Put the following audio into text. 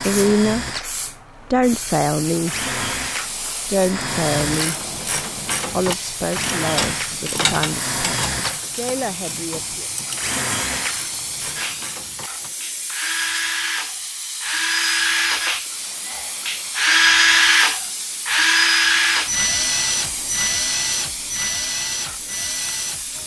Irina, don't fail me. Don't fail me. Olive spoke low with a kind of touch. Jailer had reappeared.